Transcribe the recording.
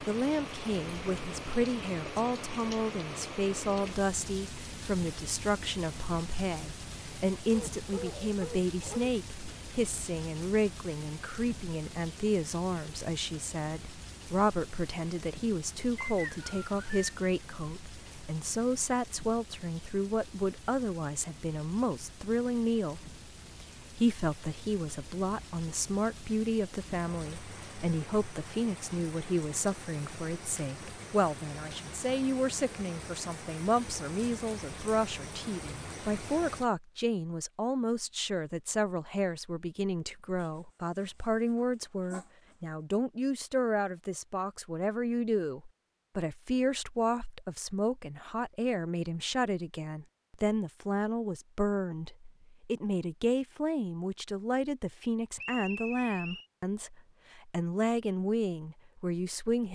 The Lamb King, with his pretty hair all tumbled and his face all dusty from the destruction of Pompeii, and instantly became a baby snake, hissing and wriggling and creeping in Anthea's arms as she said. Robert pretended that he was too cold to take off his greatcoat, and so sat sweltering through what would otherwise have been a most thrilling meal. He felt that he was a blot on the smart beauty of the family, and he hoped the phoenix knew what he was suffering for its sake. Well then, I should say you were sickening for something, mumps or measles or thrush or teething. By 4 o'clock, Jane was almost sure that several hairs were beginning to grow. Father's parting words were, "Now don't you stir out of this box, whatever you do." But a fierce waft of smoke and hot air made him shut it again. Then the flannel was burned. It made a gay flame which delighted the phoenix and the lamb. And leg and wing, where you swing